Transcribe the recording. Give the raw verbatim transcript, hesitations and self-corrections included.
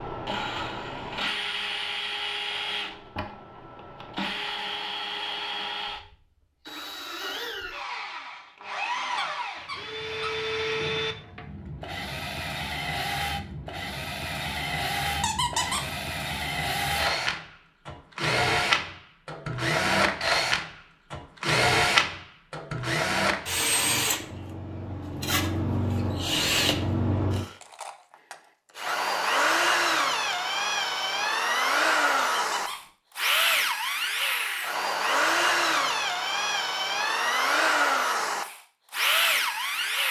(no speech)